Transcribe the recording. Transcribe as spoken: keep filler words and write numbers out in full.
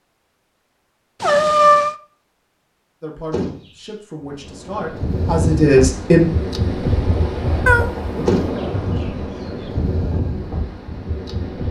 They're part of the ship from which to start, as it is in...